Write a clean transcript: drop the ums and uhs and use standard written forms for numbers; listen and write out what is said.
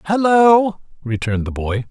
"Hello," returned the boy.